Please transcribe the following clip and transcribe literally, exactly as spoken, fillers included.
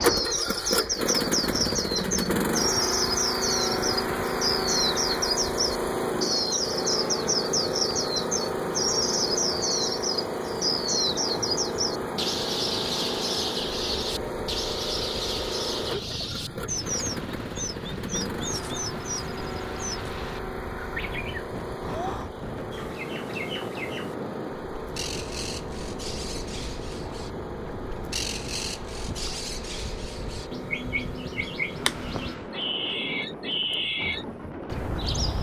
(no speech)